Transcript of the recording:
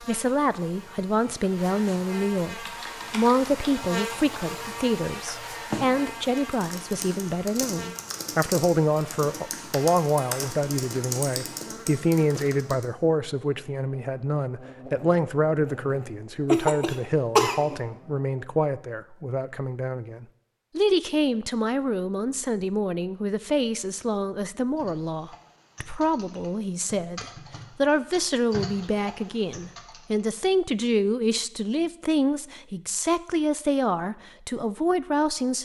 Mr. Ladley had once been well known in New York, among the people who frequent the theaters, and Jenny Brice was even better known. After holding on for a long while without either giving way, the Athenians, aided by their horse, of which the enemy had none, at length routed the Corinthians, who retired to the hill and, halting, remained quiet there, without coming down again. Liddy came to my room on Sunday morning with a face as long as the moral law. Probable, he said, that our visitor will be back again, and the thing to do is to leave things exactly as they are to avoid rousing